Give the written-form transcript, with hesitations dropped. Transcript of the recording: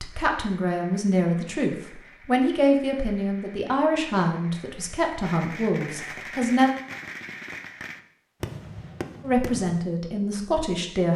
Captain Graham was nearer the truth when he gave the opinion that the Irish hound that was kept to hunt wolves has never represented in the Scottish deer